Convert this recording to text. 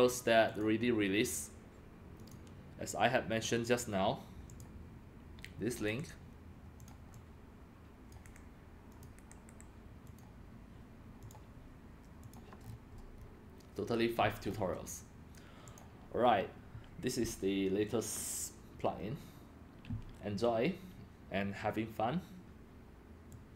that already released, as I have mentioned just now. This link. Totally 5 tutorials. Alright, this is the latest plugin. Enjoy and having fun.